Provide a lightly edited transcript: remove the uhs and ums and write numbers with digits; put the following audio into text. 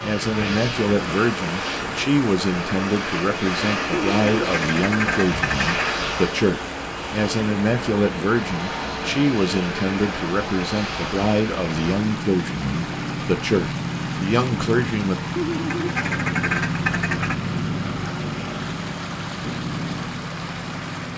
As an Immaculate Virgin, she was intended to represent the bride of the young clergyman, the Church. As an Immaculate Virgin, she was intended to represent the bride of the young clergyman, the Church. The young clergyman